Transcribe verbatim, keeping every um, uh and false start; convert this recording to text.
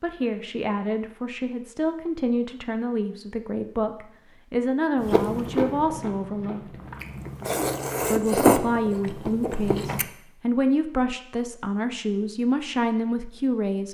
But here, she added, for she had still continued to turn the leaves of the great book, is another law which you have also overlooked. God will supply you with blue paste, and when you've brushed this on our shoes, you must shine them with Q-rays